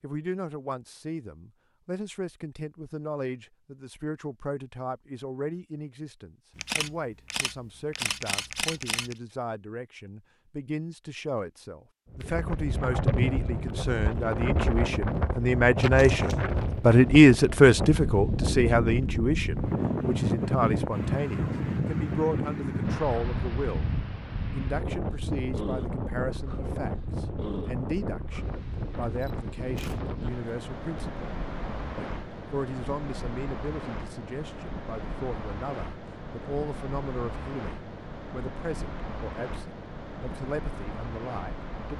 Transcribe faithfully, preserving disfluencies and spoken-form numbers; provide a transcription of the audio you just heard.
If we do not at once see them, let us rest content with the knowledge that the spiritual prototype is already in existence, and wait till some circumstance pointing in the desired direction begins to show itself. The faculties most immediately concerned are the intuition and the imagination, but it is at first difficult to see how the intuition, which is entirely spontaneous, can be brought under the control of the will. Induction proceeds by the comparison of facts, and deduction by the application of universal principle. For it is on this amenability to suggestion by the thought of another that all the phenomena of healing, whether present or absent, of telepathy and the like,